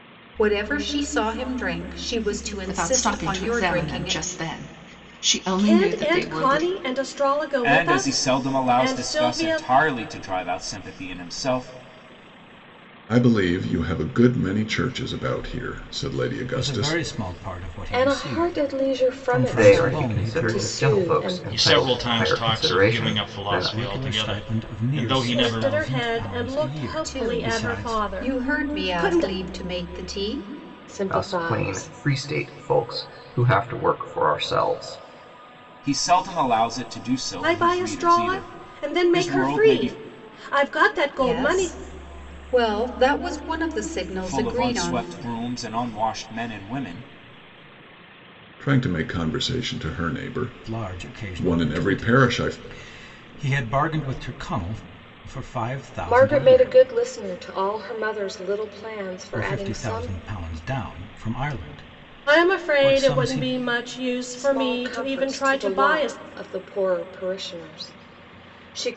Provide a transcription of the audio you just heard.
Whatever she saw him drink, she was to insist upon your drinking it. Just then. She only knew that they were... Can't Aunt Connie and Estralla go with us? And as he seldom allows disgust entirely to drive out sympathy in himself... I believe you have a good many churches about here, said Lady Augustus. It's a very small part of what he and a heart at leisure from it. They are considered gentlefolks. He several times talks of giving up philosophy altogether, and though he never lifted her head and looked hopefully at her father. You heard me ask leave to make the tea? Us plain Free State folks who have to work for ourselves. He seldom allows it to do so. I buy Estralla and then make her free. I've got that gold money. Well, that was one of the signals agreed on. Full of unswept rooms and unwashed men and women. Trying to make conversation to her neighbor. Large occasional. One in every parish He had bargained with Tyrconnell for 5,000. Margaret made a good listener to all her mother's little plans for adding some £50,000 down from Ireland. I am afraid it wouldn't be much use for me to even try to buy it of the poorer parishioners.